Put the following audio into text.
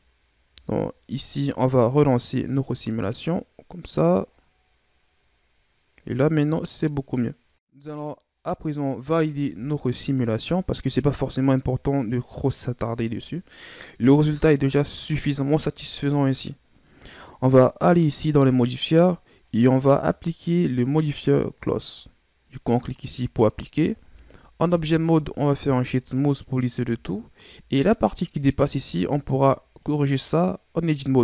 Donc, ici, on va relancer notre simulation, comme ça. Et là, maintenant, c'est beaucoup mieux. Nous allons à présent valider notre simulation, parce que c'est pas forcément important de trop s'attarder dessus. Le résultat est déjà suffisamment satisfaisant ici. On va aller ici dans les modifieurs, et on va appliquer le modifieur Close. Du coup, on clique ici pour appliquer. En objet mode, on va faire un shade smooth pour lisser le tout. Et la partie qui dépasse ici, on pourra corriger ça en edit mode.